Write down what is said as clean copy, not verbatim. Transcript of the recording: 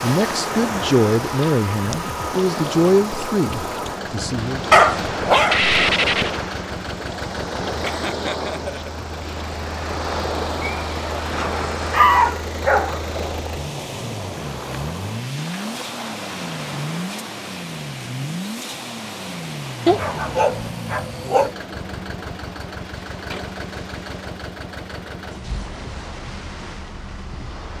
The next good joy that Mary had was the joy of 3 to see her teeth.